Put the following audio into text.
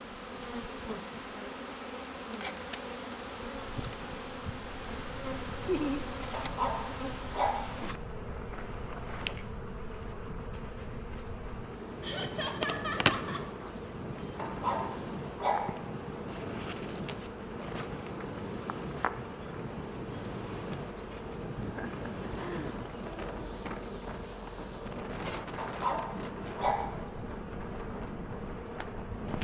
(no speech)